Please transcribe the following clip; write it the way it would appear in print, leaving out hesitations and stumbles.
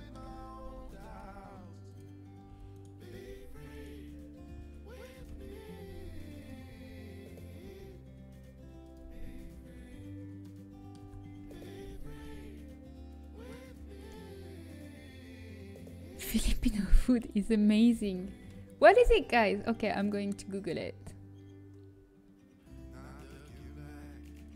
no doubt. Be free with me. Be free. Be free with me. Filipino food is amazing. What is it, guys? Okay, I'm going to Google it.